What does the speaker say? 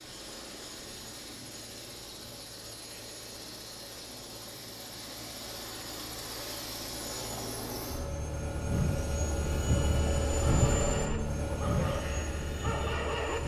(no speech)